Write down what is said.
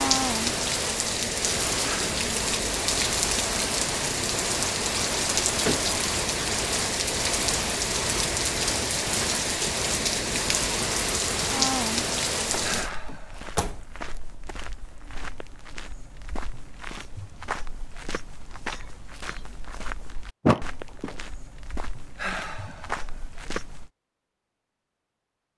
(no speech)